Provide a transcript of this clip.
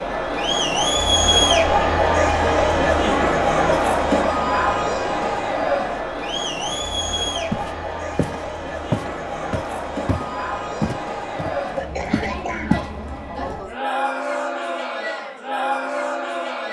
(no speech)